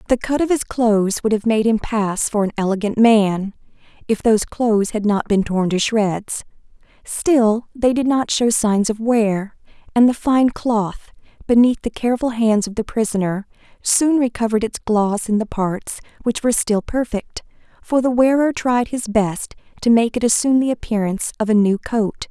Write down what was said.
The cut of his clothes would have made him pass for an elegant man, if those clothes had not been torn to shreds. Still, they did not show signs of wear, and the fine cloth, beneath the careful hands of the prisoner, soon recovered its gloss in the parts which were still perfect, for the wearer tried his best to make it assume the appearance of a new coat.